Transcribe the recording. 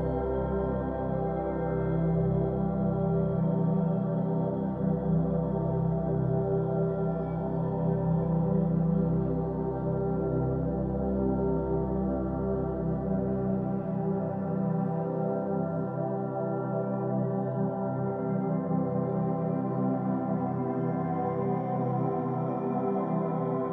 (no speech)